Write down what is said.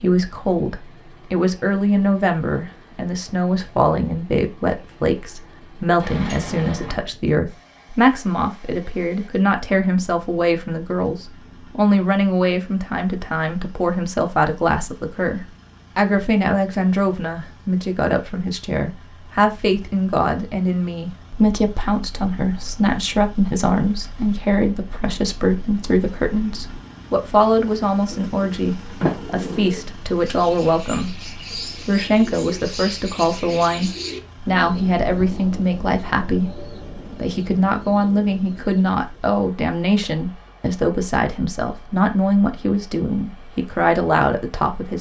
He was cold. It was early in November, and the snow was falling in big, wet flakes, melting as soon as it touched the earth. Maximoff, it appeared, could not tear himself away from the girls, only running away from time to time to pour himself out a glass of liqueur. Agrafena Alexandrovna, Mitya got up from his chair. Have faith in God and in me. Mitya pounced on her, snatched her up in his arms, and carried the precious burden through the curtains. What followed was almost an orgy, a feast to which all were welcome. Grushenka was the first to call for wine. Now he had everything to make life happy. But he could not go on living, he could not. Oh, damnation! As though beside himself, not knowing what he was doing, he cried aloud at the top of his